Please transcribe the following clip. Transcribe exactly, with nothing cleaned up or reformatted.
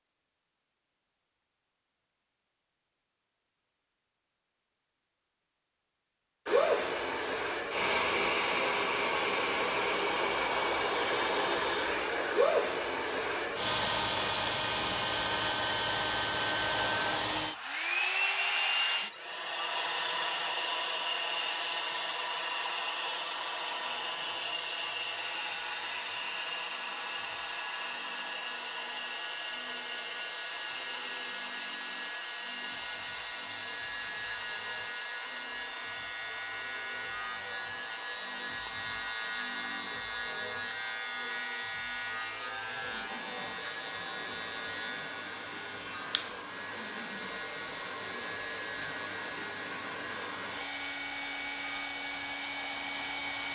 (no speech)